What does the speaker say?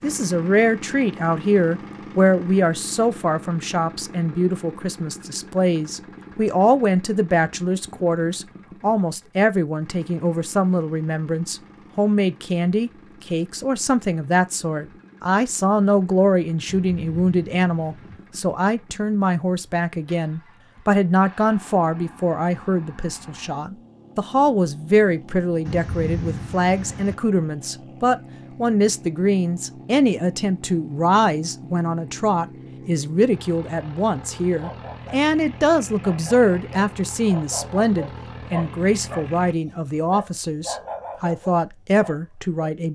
This is a rare treat out here, where we are so far from shops and beautiful Christmas displays. We all went to the bachelor's quarters, almost everyone taking over some little remembrance, homemade candy, cakes, or something of that sort. I saw no glory in shooting a wounded animal, so I turned my horse back again, but had not gone far before I heard the pistol shot. The hall was very prettily decorated with flags and accoutrements, but one missed the greens. Any attempt to rise when on a trot is ridiculed at once here, and it does look absurd after seeing the splendid and graceful riding of the officers. I thought ever to write a